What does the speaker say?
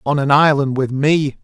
on an island with me.